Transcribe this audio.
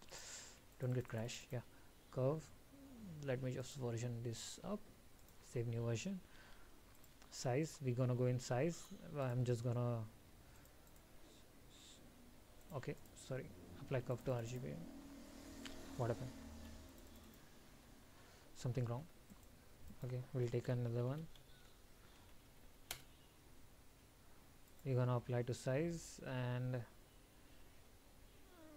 don't get crash. Yeah, curve. Let me just version this up, save new version. Size, we're gonna go in size. I'm just gonna apply curve to RGB. What happened? Something wrong. Okay, we'll take another one. We're gonna apply to size and